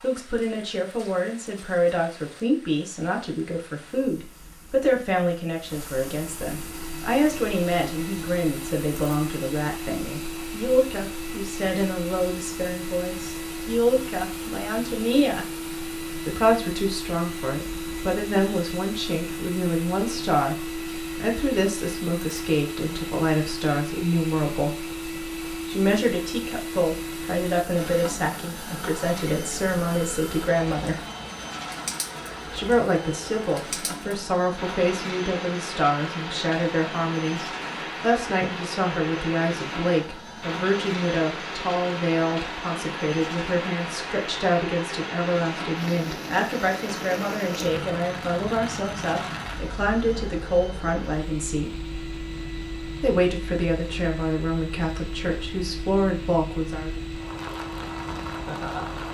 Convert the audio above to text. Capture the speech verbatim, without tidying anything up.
Folks put in a cheerful word and said prairie dogs were fleet beasts and ought to be good for food, but their family connections were against them. I asked what he meant, and he grinned and said they belonged to the rat family. Yulka, he said in a low, despairing voice. Yulka, my Antonia. The clouds were too strong for it, but in them was one chink revealing one star, and through this the smoke escaped into the line of stars innumerable. She measured a teacupful, tied it up in a bit of sake, and presented it ceremoniously to grandmother. She wrote like the Sibyl, up her sorrowful face moved over the stars and shattered their harmonies. Last night he saw her with the eyes of Blake, a virgin widow, tall, veiled, consecrated, with her hands stretched out against an everlasting wind. After breakfast, grandmother and Jake and I bundled ourselves up and climbed into the cold front wagon seat. They waited for the other chair by the Roman Catholic Church, whose florid bulk was our